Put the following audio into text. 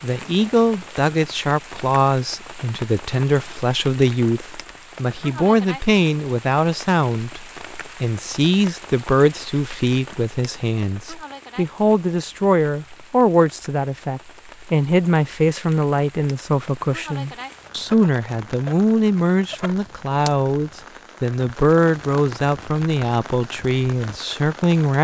The eagle dug its sharp claws into the tender flesh of the youth, but he bore the pain without a sound, and seized the bird's 2 feet with his hands. "Behold the destroyer," or words to that effect, and hid my face from the light in the sofa cushion. Sooner had the moon emerged from the clouds than the bird rose up from the apple tree, and circling round